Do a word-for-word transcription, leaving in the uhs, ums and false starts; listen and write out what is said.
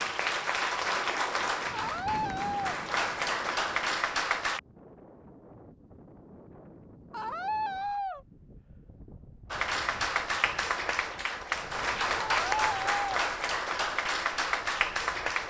(no speech)